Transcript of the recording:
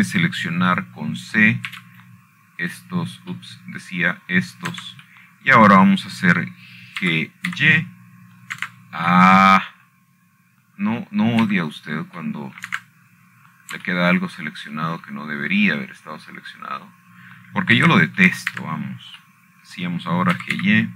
seleccionar con C estos, estos, y ahora vamos a hacer GY. No odia usted cuando le queda algo seleccionado que no debería haber estado seleccionado, porque yo lo detesto. Vamos, sigamos ahora GY.